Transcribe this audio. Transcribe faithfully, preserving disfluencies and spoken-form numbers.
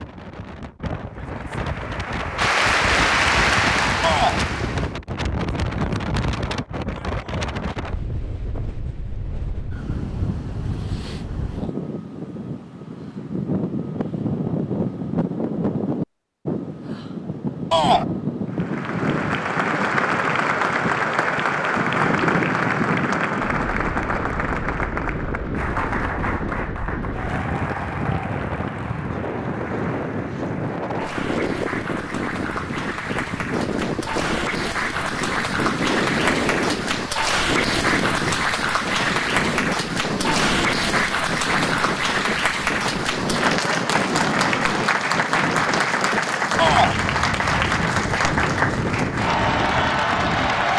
(no speech)